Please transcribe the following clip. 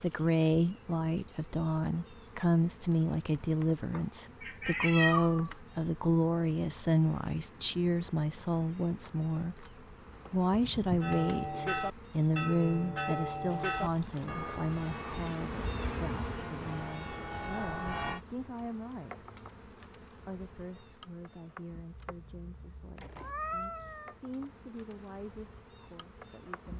The gray light of dawn comes to me like a deliverance. The glow of the glorious sunrise cheers my soul once more. Why should I wait in the room that is still haunted by my heart? I think I am right. Are the first words I hear in Sir James's voice. Seems to be the wisest course that we can